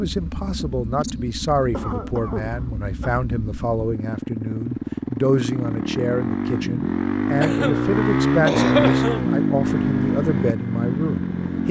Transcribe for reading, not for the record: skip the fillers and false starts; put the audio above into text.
It was impossible not to be sorry for the poor man when I found him the following afternoon dozing on a chair in the kitchen, and in a fit of expansiveness I offered him the other bed in my room.